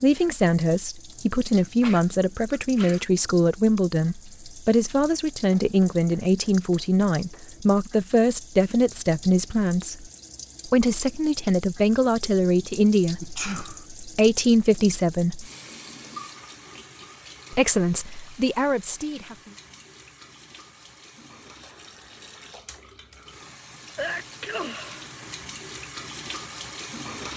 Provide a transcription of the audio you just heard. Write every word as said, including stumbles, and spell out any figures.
Leaving Sandhurst, he put in a few months at a preparatory military school at Wimbledon, but his father's return to England in eighteen forty-nine marked the first definite step in his plans. Went as second lieutenant of Bengal Artillery to India. eighteen fifty-seven. Excellence, the Arab steed happened.